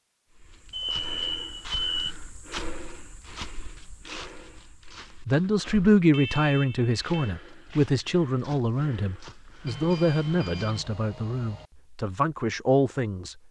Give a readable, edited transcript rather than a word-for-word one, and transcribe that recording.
Then does Triboogie retire into his corner, with his children all around him, as though they had never danced about the room. To vanquish all things,